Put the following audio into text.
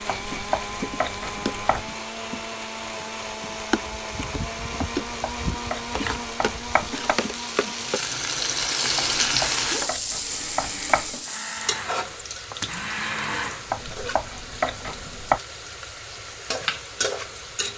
(no speech)